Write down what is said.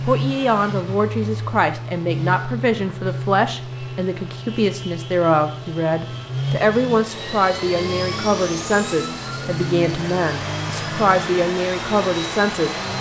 Put ye on the Lord Jesus Christ, and make not provision for the flesh and the concupiscence thereof, he read. To everyone's surprise the young man recovered his senses and began to mend.